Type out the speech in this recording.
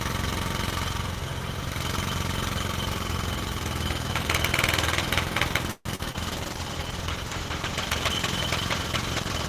(no speech)